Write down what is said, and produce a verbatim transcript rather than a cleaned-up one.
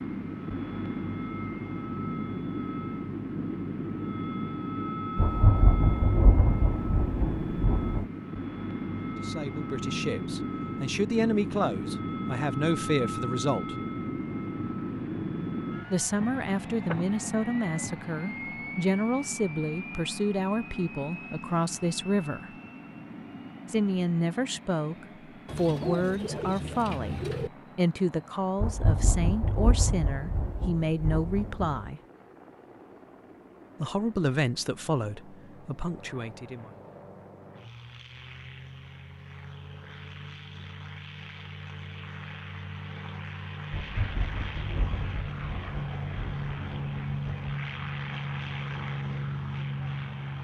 Disable British ships, and should the enemy close, I have no fear for the result. The summer after the Minnesota Massacre, General Sibley pursued our people across this river. Simeon never spoke, for words are folly, and to the calls of saint or sinner he made no reply. The horrible events that followed are punctuated in my...